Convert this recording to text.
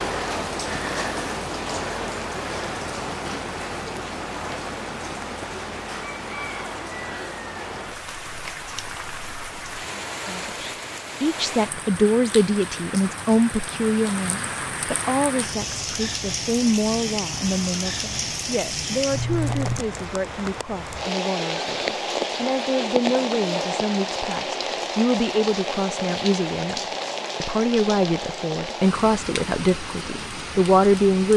Each sect adores the deity in its own peculiar manner, but all the sects preach the same moral law in the name of God. Yes, there are 2 or 3 places where it can be crossed in the water, and as there has been no rain for some weeks past, you will be able to cross now easily enough. The party arrived at the ford and crossed it without difficulty, the water being